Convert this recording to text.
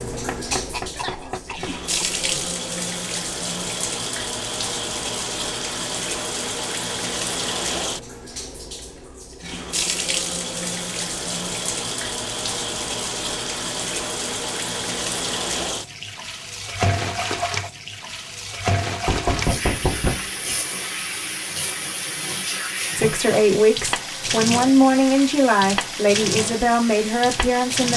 6 or 8 weeks, when one morning in July, Lady Isabel made her appearance in the